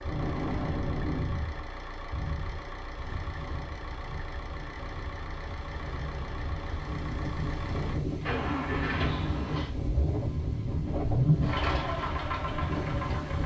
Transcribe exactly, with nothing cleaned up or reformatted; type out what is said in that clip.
(no speech)